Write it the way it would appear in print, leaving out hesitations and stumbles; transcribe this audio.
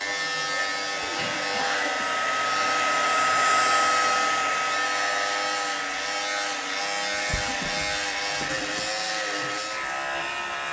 (no speech)